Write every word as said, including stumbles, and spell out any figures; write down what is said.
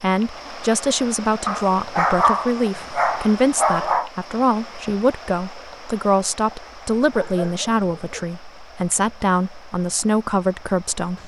And, just as she was about to draw a breath of relief, convinced that, after all, she would go, the girl stopped deliberately in the shadow of a tree and sat down on the snow-covered curbstone.